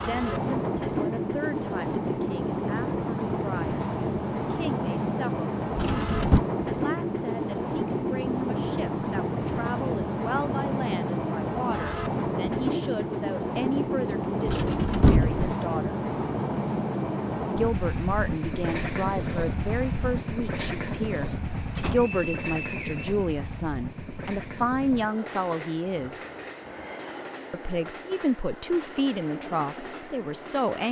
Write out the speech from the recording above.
Then the simpleton went a third time to the king and asked for his bride. The king made several excuses, and at last said that if he could bring him a ship that would travel as well by land as by water, then he should, without any further conditions, marry his daughter. Gilbert Martin began to drive her the very first week she was here. Gilbert is my sister Julia's son, and a fine young fellow he is. The pigs even put 2 feet in the trough, they were so angry.